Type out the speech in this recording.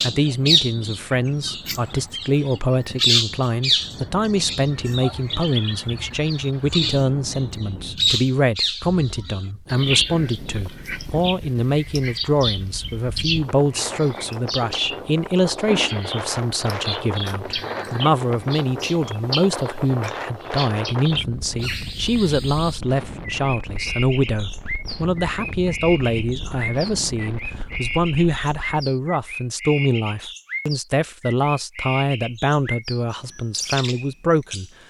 At these meetings of friends, artistically or poetically inclined, the time is spent in making poems and exchanging witty turn sentiments, to be read, commented on, and responded to, or in the making of drawings with a few bold strokes of the brush, in illustrations of some subject given out. The mother of many children, most of whom had died in infancy, she was at last left childless and a widow. One of the happiest old ladies I have ever seen was one who had had a rough and stormy life. Since death, the last tie that bound her to her husband's family was broken,